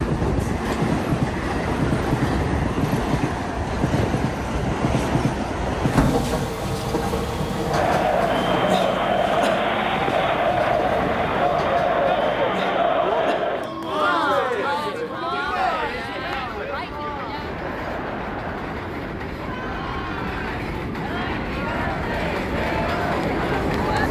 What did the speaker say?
(no speech)